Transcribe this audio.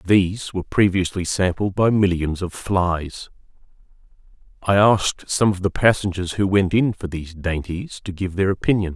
These were previously sampled by millions of flies. I asked some of the passengers who went in for these dainties to give their opinion.